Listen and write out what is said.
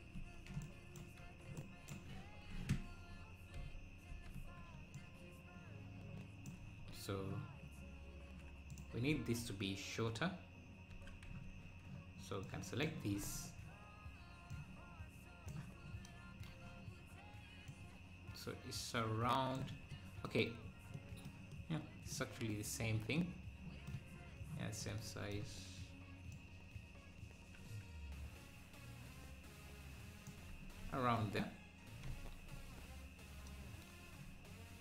So we need this to be shorter, so we can select this. So it's around, okay, yeah, it's actually the same thing, yeah, same size. Around there.